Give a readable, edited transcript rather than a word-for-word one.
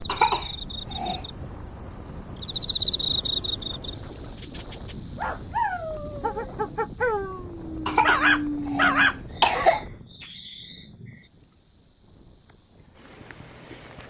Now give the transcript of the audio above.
(no speech)